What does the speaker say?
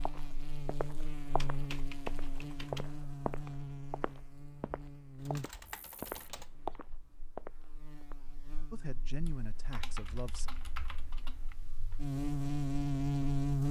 Both had genuine attacks of love.